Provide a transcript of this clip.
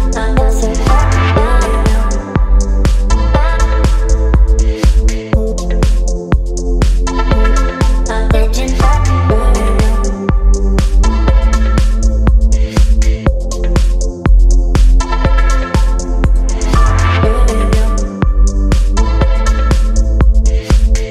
(no speech)